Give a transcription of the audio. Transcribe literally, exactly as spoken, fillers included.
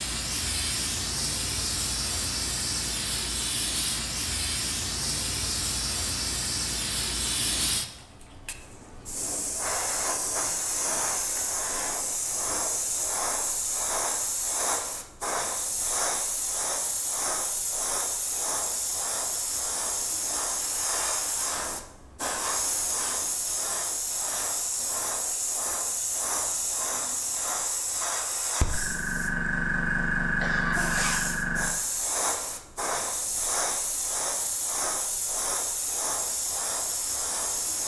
(no speech)